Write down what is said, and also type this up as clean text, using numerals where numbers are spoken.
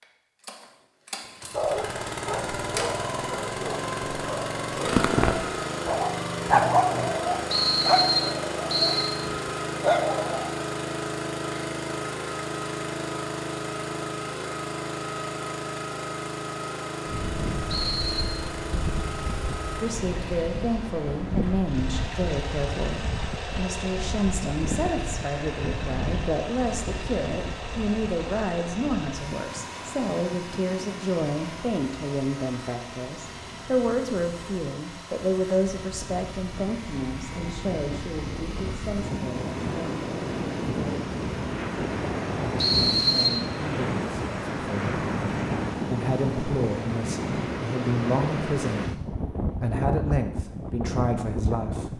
Received very thankfully and managed very carefully. Mr. Shenstone satisfied with the reply, but Les the curate, who neither rides nor has a horse, Sally with tears of joy thanked her young benefactress. Her words were few, but they were those of respect and thankfulness, and showed she was deeply sensible of her. And had implored mercy. He had been long in prison, and had at length been tried for his life.